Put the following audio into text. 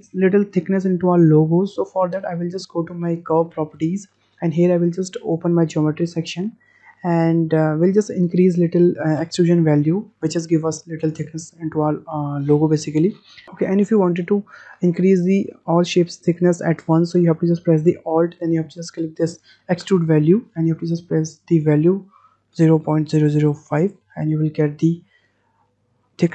little thickness into our logo. So for that I will just go to my curve properties, and here I will just open my geometry section, and we'll just increase little extrusion value, which just give us little thickness into our logo basically. Okay, and if you wanted to increase the all shapes thickness at once, so you have to just press the Alt, then you have to just click this extrude value, and you have to just press the value 0.005, and you will get the